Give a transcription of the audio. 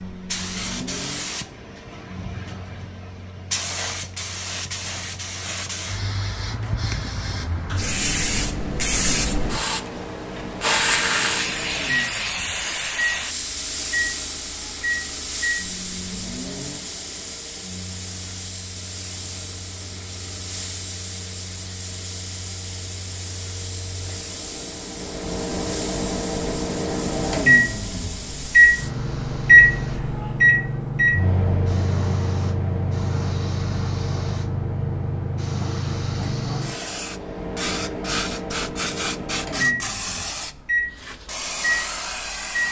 (no speech)